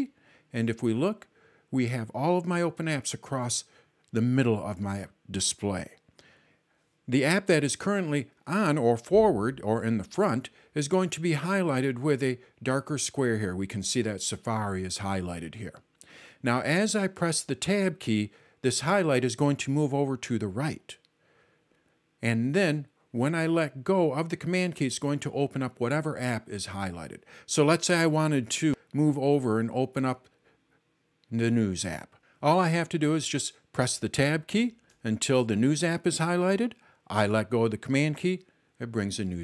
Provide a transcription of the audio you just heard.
And if we look, we have all of my open apps across the middle of my display. The app that is currently on or forward or in the front is going to be highlighted with a darker square here. We can see that Safari is highlighted here. Now, as I press the Tab key, this highlight is going to move over to the right. And then when I let go of the Command key, it's going to open up whatever app is highlighted. So let's say I wanted to move over and open up the News app. All I have to do is just press the Tab key until the News app is highlighted. I let go of the Command key. It brings the News